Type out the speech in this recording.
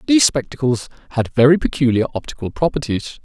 These spectacles had very peculiar optical properties.